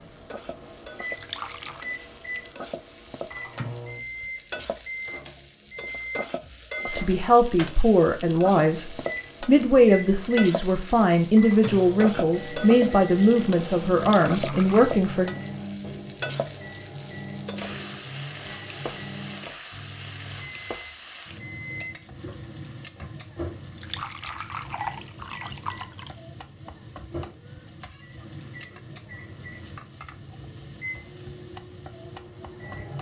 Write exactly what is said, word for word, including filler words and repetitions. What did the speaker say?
To be healthy, poor, and wise. Midway of the sleeves were fine individual wrinkles made by the movements of her arms in working for